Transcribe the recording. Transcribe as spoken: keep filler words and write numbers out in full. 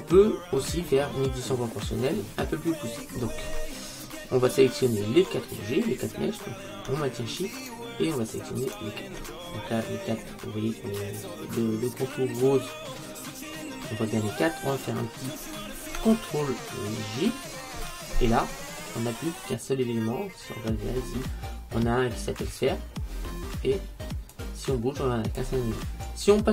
peut aussi faire une édition proportionnelle un peu plus poussée. Donc, on va sélectionner les quatre objets, les quatre mèches, on maintient chiffre et on va sélectionner les quatre. Donc là, les quatre, vous voyez, le, le contour rose, on voit bien les quatre, on va faire un petit contrôle J, et là, on n'a plus qu'un seul élément, si on va bien ici, on a un qui s'appelle sphère, et si on bouge, on n'a qu'un seul élément. Si on passe